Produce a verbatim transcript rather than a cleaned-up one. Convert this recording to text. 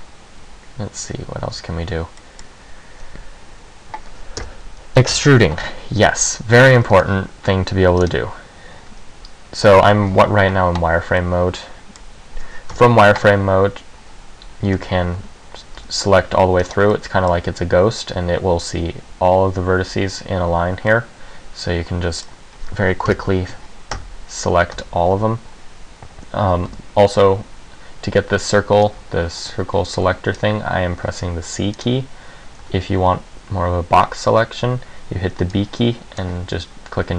Let's see, what else can we do? Extruding, yes, very important thing to be able to do. So I'm what right now in wireframe mode. From wireframe mode, you can select all the way through. It's kind of like it's a ghost, and it will see all of the vertices in a line here. So you can just very quickly select all of them. Um, also, to get this circle, the circle selector thing, I am pressing the C key. If you want more of a box selection, you hit the B key and just click and